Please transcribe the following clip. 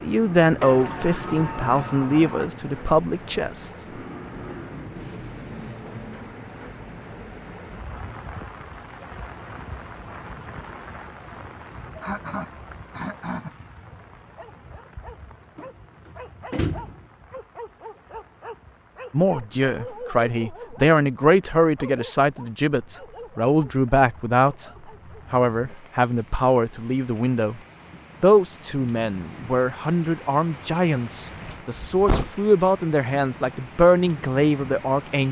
You then owe 15,000 livres to the public chest. "Mordieu!" cried he. "They are in a great hurry to get a sight of the gibbet." Raoul drew back without, however, having the power to leave the window. Those two men were 100-armed giants. The swords flew about in their hands like the burning glaive of the archangel.